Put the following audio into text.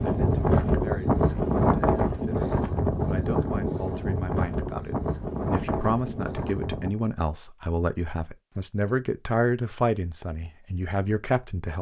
into very today. I don't mind altering my mind about it. And if you promise not to give it to anyone else, I will let you have it. Must never get tired of fighting, Sonny, and you have your captain to help.